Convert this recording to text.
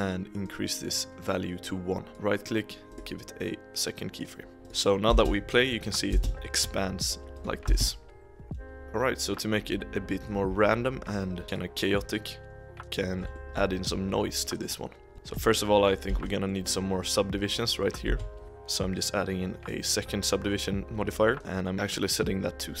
and increase this value to 1. Right click, give it a second keyframe. So now that we play, you can see it expands like this. Alright, so to make it a bit more random and kind of chaotic, you can add in some noise to this one. So first of all, I think we're gonna need some more subdivisions right here. So I'm just adding in a second subdivision modifier, and I'm actually setting that to